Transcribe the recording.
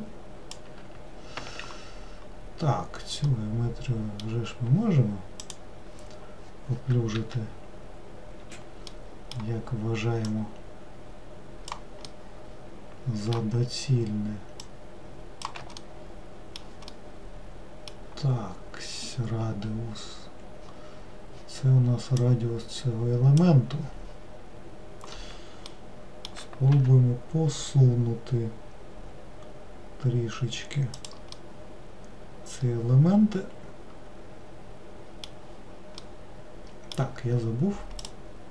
Так, цілий метр вже ж ми можемо поплюжити, як вважаємо за доцільне. Так, радіус. Це у нас радіус цього елементу. Спробуємо посунути трішечки ці елементи. Так, я забув.